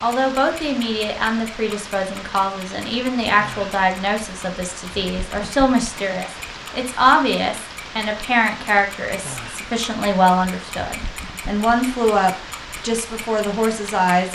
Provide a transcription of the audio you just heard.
Although both the immediate and the predisposing causes and even the actual diagnosis of this disease are still mysterious, its obvious and apparent character is sufficiently well understood. And one flew up just before the horse's eyes